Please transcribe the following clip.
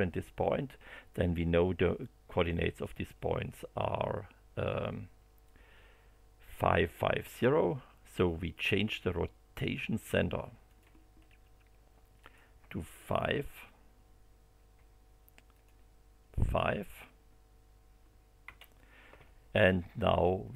this point, then we know the coordinates of these points are 5, 5, 0. So we change the rotation center to 5, 5. And now